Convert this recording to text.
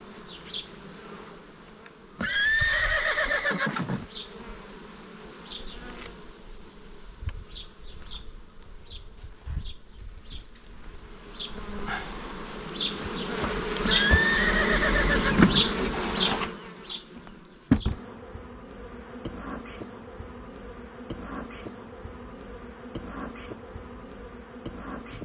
(no speech)